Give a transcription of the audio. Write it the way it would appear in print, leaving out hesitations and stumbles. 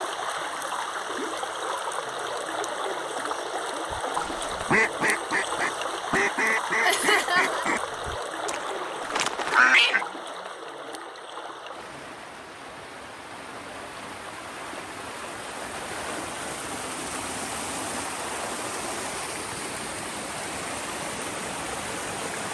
(no speech)